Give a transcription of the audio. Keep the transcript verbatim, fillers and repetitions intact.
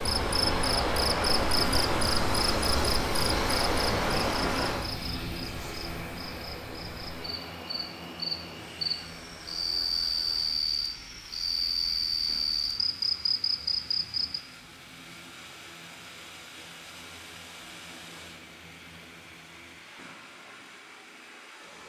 (no speech)